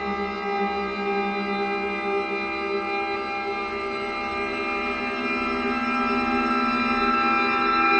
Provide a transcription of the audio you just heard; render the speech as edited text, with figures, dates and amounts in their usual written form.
(no speech)